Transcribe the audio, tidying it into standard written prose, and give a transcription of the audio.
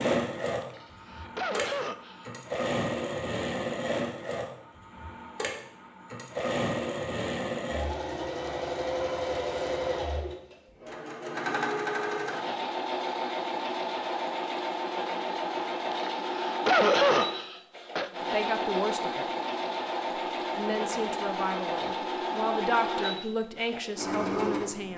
They got the worst of it, and then seemed to revive a little, while the doctor, who looked anxious, held one of his hands.